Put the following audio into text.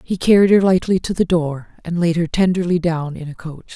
He carried her lightly to the door and laid her tenderly down in a coach.